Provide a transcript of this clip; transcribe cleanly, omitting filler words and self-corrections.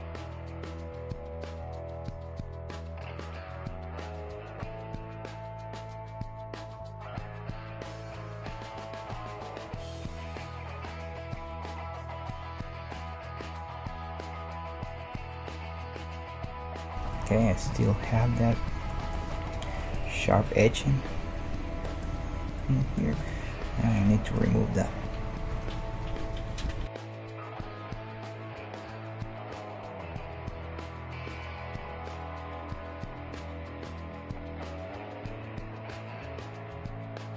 Okay, I still have that sharp edging in here. I need to remove that.